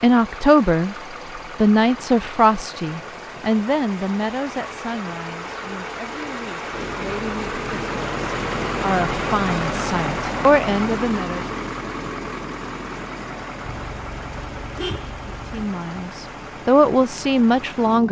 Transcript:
In October, the nights are frosty, and then the meadows at sunrise, when every leaf is waiting with Christmas, are a fine sight. Or end of the meadows, 15 miles, though it will seem much longer.